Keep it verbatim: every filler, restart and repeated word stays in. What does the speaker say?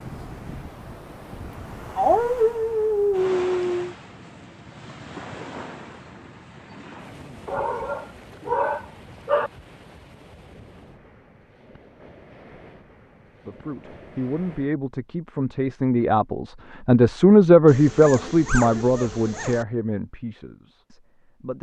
The fruit. He wouldn't be able to keep from tasting the apples, and as soon as ever he fell asleep, my brothers would tear him in pieces.